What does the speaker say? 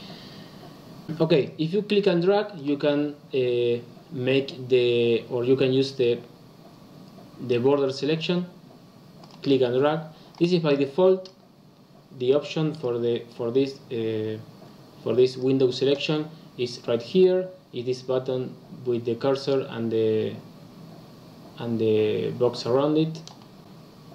Okay, if you click and drag, you can you can use the border selection. Click and drag. This is by default the option for this window selection is right here. Is this button with the cursor and the box around it.